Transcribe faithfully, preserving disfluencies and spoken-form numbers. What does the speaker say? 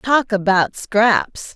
Talk about scraps.